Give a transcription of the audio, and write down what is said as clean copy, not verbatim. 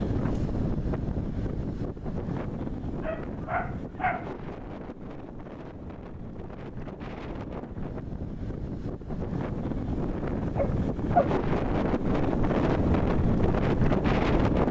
(no speech)